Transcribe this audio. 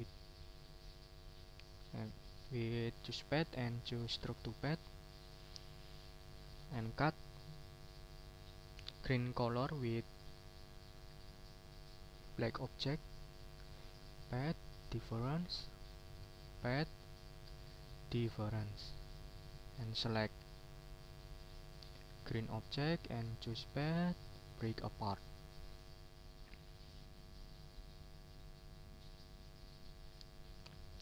and we choose path and choose stroke to path and cut green color with black object, path difference, path difference, and select green object and choose path break apart.